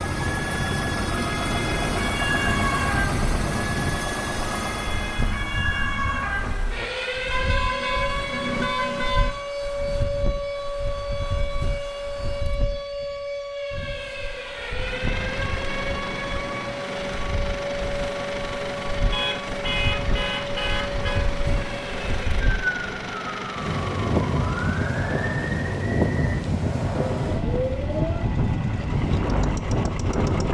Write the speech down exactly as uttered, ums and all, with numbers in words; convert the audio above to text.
(no speech)